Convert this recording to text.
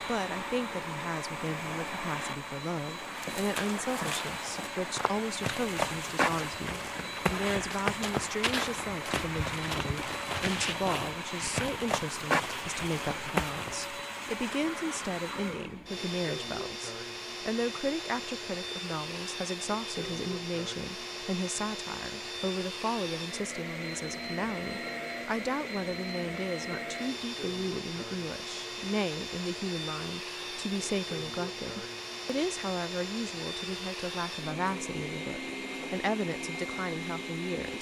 But I think that he has within him the capacity for love and an unselfishness which almost atones for his dishonesty. And there is about him a strange dislike to conventionality and to law which is so interesting as to make up the balance. It begins instead of ending with the marriage bells. And though critic after critic of novels has exhausted his indignation and his satire over the folly of insisting on these as a finale, I doubt whether the man is not too deeply rooted in the English, nay, in the human mind, to be safely neglected. It is, however, usual to detect a lack of vivacity in the book, an evidence of declining health in years,